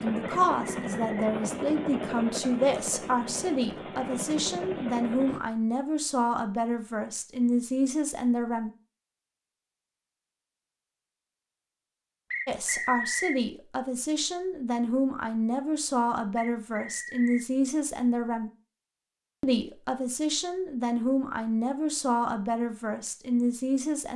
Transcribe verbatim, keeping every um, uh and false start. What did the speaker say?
The cause is that there is lately come to this, our city, a physician than whom I never saw a better versed in diseases and their rem- Yes, our city, a physician than whom I never saw a better versed in diseases and their rem- A physician than whom I never saw a better versed in diseases and